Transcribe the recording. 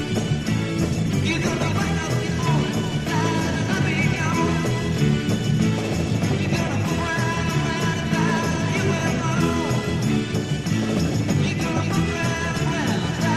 (no speech)